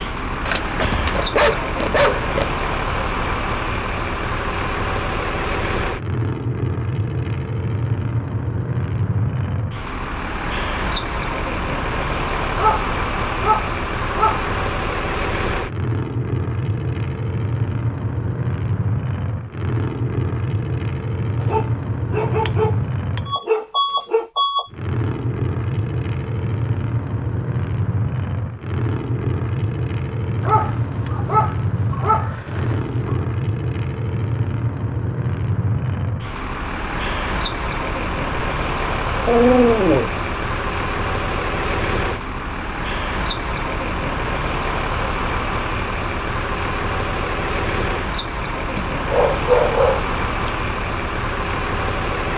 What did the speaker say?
(no speech)